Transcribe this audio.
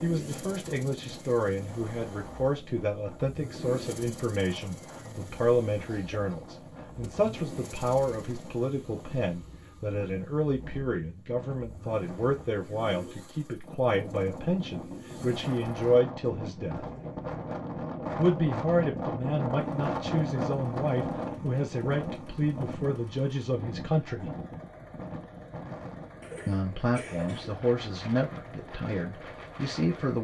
He was the first English historian who had recourse to that authentic source of information, the parliamentary journals, and such was the power of his political pen that at an early period government thought it worth their while to keep it quiet by a pension, which he enjoyed till his death. It would be hard if the man might not choose his own wife, who has a right to plead before the judges of his country. On platforms, the horses never get tired. You see, for the